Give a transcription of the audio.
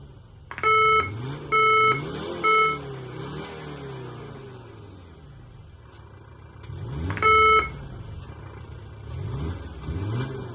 (no speech)